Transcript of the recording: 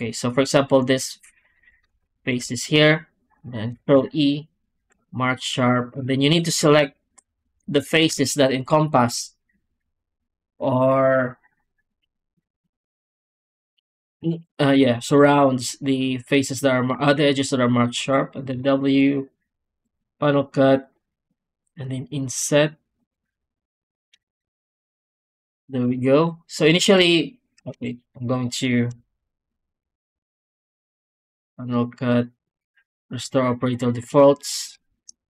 Okay, so for example, this paste is here, and then Control E, mark sharp, and then you need to select the faces that encompass or surrounds the faces that are the edges that are marked sharp, and then W, Final Cut, and then Inset. There we go. So initially, okay, I'm going to Final Cut, restore operator defaults,